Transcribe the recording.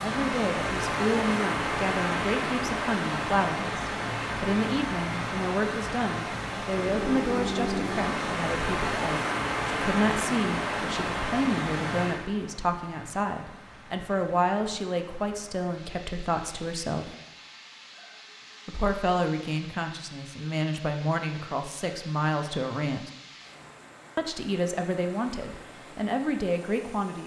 Every day the bees flew in and out, gathering great heaps of honey in the flower beds. But in the evening, when their work was done, they would open the doors just a crack to let her peep at play. She could not see, but she could plainly hear the grown-up bees talking outside, and for a while she lay quite still and kept her thoughts to herself. The poor fellow regained consciousness and managed by morning to crawl 6 miles to a ranch. Much to eat as ever they wanted, and every day a great quantity